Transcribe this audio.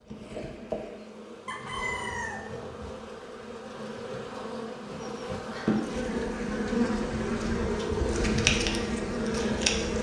(no speech)